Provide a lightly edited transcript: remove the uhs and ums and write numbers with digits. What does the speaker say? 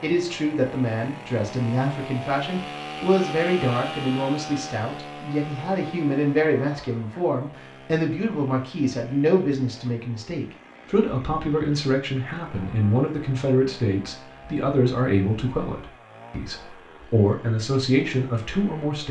It is true that the man, dressed in the African fashion, was very dark and enormously stout, yet he had a human and very masculine form, and the beautiful Marquise had no business to make a mistake. Should a popular insurrection happen in one of the Confederate States, the others are able to quell it, or an association of 2 or more states